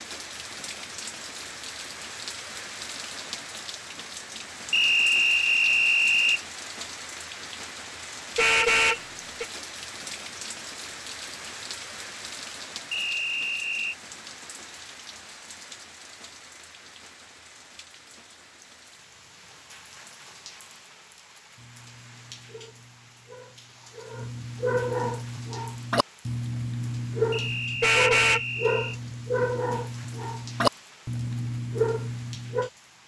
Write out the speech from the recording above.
(no speech)